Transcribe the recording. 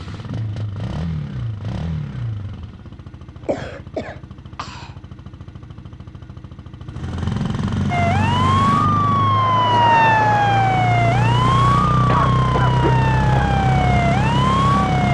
(no speech)